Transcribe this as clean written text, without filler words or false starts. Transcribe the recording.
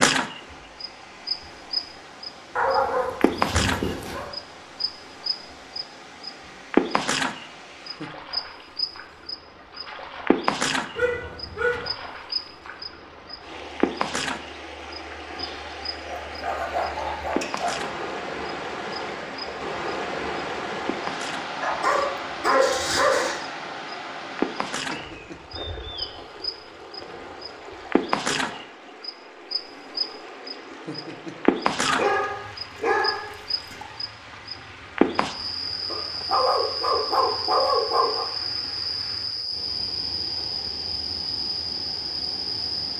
(no speech)